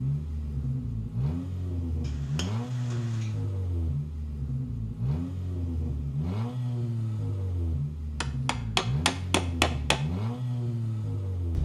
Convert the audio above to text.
(no speech)